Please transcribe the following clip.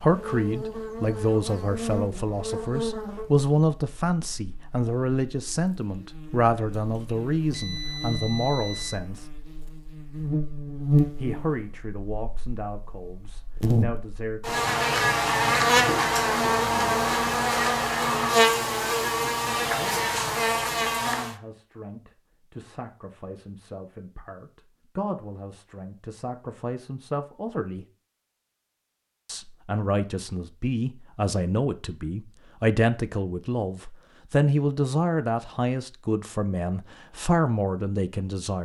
Her creed, like those of her fellow philosophers, was one of the fancy and the religious sentiment rather than of the reason and the moral sense. He hurried through the walks and alcoves, now deserted. Has strength to sacrifice himself in part, God will have strength to sacrifice himself utterly. And righteousness be, as I know it to be, identical with love, then he will desire that highest good for men far more than they can desire.